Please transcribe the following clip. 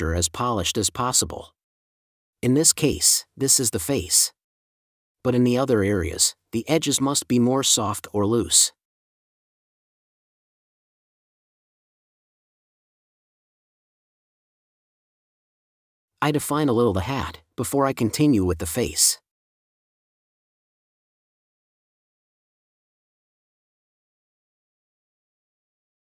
after as polished as possible. In this case, this is the face. But in the other areas, the edges must be more soft or loose. I define a little the hat before I continue with the face.